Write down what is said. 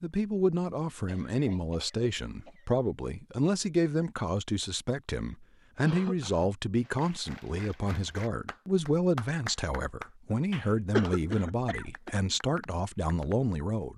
The people would not offer him any molestation, probably, unless he gave them cause to suspect him, and he resolved to be constantly upon his guard. He was well advanced, however, when he heard them leave in a body and start off down the lonely road.